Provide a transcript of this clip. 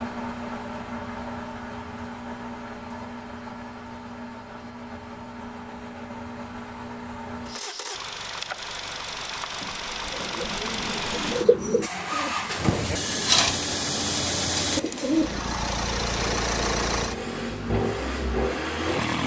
(no speech)